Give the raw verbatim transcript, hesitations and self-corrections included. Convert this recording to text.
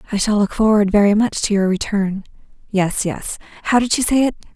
I shall look forward very much to your return. Yes, yes. How did you say it?